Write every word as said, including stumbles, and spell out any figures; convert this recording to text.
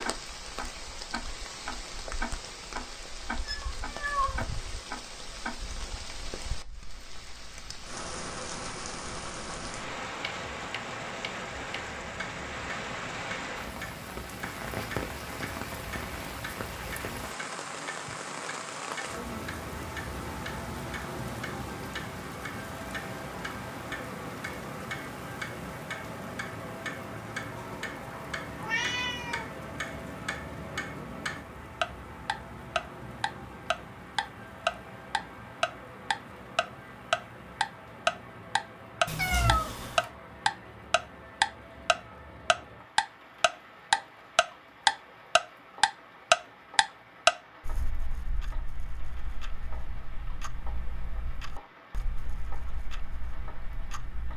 (no speech)